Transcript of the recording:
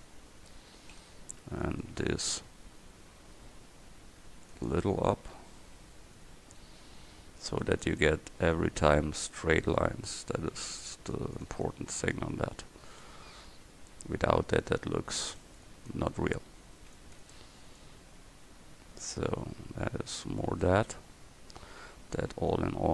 and this little up, so that you get every time straight lines. That is the important thing on that. Without that, that looks not real. So that is more that. That all in all